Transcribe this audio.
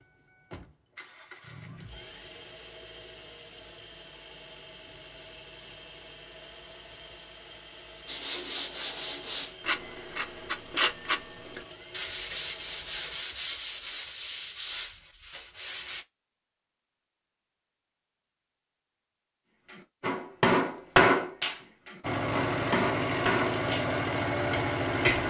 (no speech)